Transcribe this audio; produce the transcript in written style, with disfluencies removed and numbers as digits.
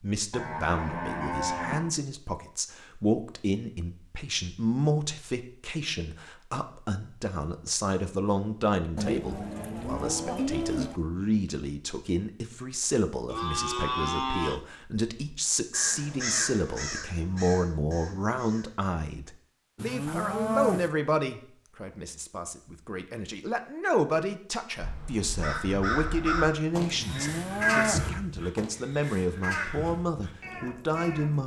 Mr. Bounderby, with his hands in his pockets, walked in impatient mortification up and down at the side of the long dining table, while the spectators greedily took in every syllable of Mrs. Pegler's appeal, and at each succeeding syllable became more and more round-eyed. "Leave her alone, everybody!" cried Mrs. Sparsit with great energy. "Let nobody touch her!" "You, sir, for your wicked imaginations. It's a scandal against the memory of my poor mother, who died in my